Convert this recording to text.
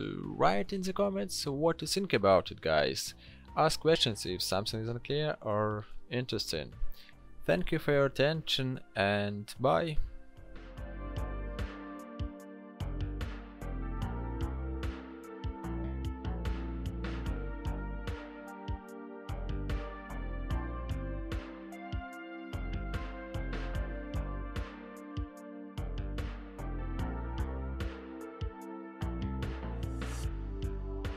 write in the comments what you think about it, guys. Ask questions if something is unclear or interesting. Thank you for your attention and bye.